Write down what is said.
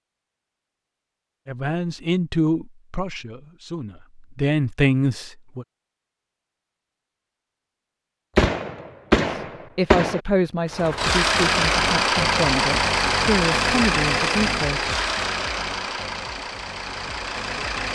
advance into Prussia sooner, then things would. If I suppose myself to be speaking to Captain Gender, serious comedy is a default.